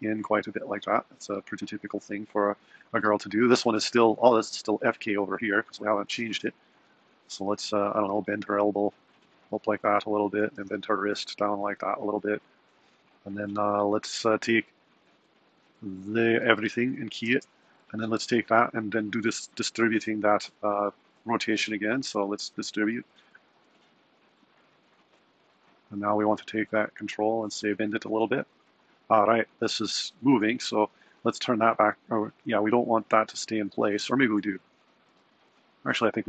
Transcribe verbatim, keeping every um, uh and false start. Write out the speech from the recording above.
in quite a bit like that. It's a pretty typical thing for a, a girl to do. This one is still, oh, this is still F K over here because we haven't changed it. So let's, uh, I don't know, bend her elbow up like that a little bit, and bend her wrist down like that a little bit. And then uh, let's uh, take the everything and key it. And then let's take that and then do this distributing that uh, rotation again. So let's distribute. And now we want to take that control and say bend it a little bit. All right, this is moving, so let's turn that back. Oh, yeah, we don't want that to stay in place, or maybe we do. Actually, I think